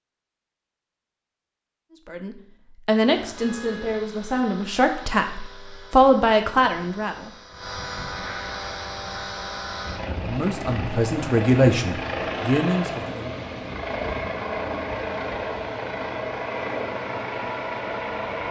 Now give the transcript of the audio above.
Burden, and the next instant there was the sound of a sharp tap, followed by a clatter and rattle. Most unpleasant regulation. Yearnings of the...